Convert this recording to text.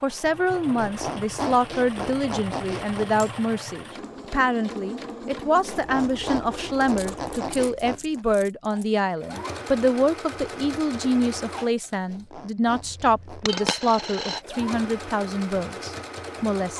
For several months they slaughtered diligently and without mercy. Apparently, it was the ambition of Schlemmer to kill every bird on the island. But the work of the evil genius of Laysan did not stop with the slaughter of 300,000 birds. Molesse.